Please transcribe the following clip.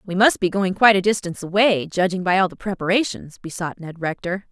"We must be going quite a distance away, judging by all the preparations," besought Ned Rector.